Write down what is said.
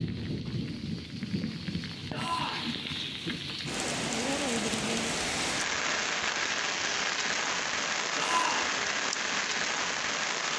(no speech)